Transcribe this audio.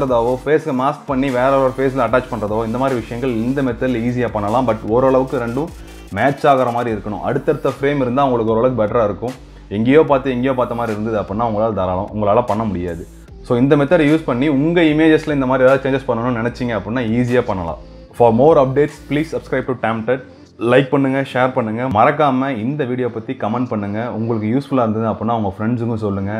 ஃபேஸை மாஸ்க் பண்ணி வேற ஒரு ஃபேஸில் அட்டாச் பண்ணுறதோ இந்த மாதிரி விஷயங்கள் இந்த மெத்தடில் ஈஸியாக பண்ணலாம். பட் ஓரளவுக்கு ரெண்டும் மேட்ச் ஆகிற மாதிரி இருக்கணும். அடுத்தடுத்த ஃப்ரேம் இருந்தால் உங்களுக்கு ஓரளவுக்கு பெட்டராக இருக்கும். எங்கேயோ பார்த்த மாதிரி இருந்தது அப்படின்னா உங்களால் பண்ண முடியாது. ஸோ இந்த மெத்தடை யூஸ் பண்ணி உங்கள் இமேஜஸில் இந்த மாதிரி ஏதாவது சேஞ்சஸ் பண்ணணும்னு நினச்சிங்க அப்படின்னா ஈஸியாக பண்ணலாம். For more updates please subscribe to டேம்டட். Like பண்ணுங்கள், ஷேர் பண்ணுங்கள், மறக்காமல் இந்த வீடியோ பற்றி கமெண்ட் பண்ணுங்கள். உங்களுக்கு யூஸ்ஃபுல்லாக இருந்தது அப்படின்னா உங்கள் ஃப்ரெண்ட்ஸுக்கும் சொல்லுங்கள்.